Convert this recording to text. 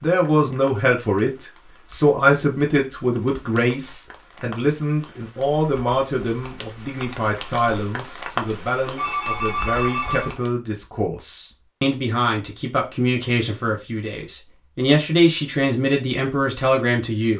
There was no help for it, so I submitted with good grace and listened in all the martyrdom of dignified silence to the balance of the very capital discourse. Behind to keep up communication for a few days, and yesterday she transmitted the Emperor's telegram to you.